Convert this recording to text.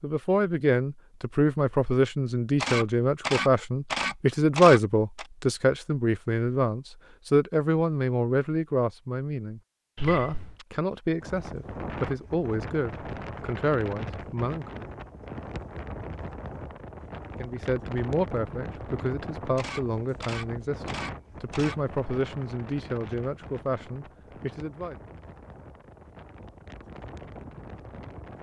But before I begin to prove my propositions in detailed geometrical fashion, it is advisable to sketch them briefly in advance, so that everyone may more readily grasp my meaning. Mirth cannot be excessive, but is always good, contrariwise melancholy. It can be said to be more perfect because it has passed a longer time in existence. To prove my propositions in detailed geometrical fashion, it is advisable.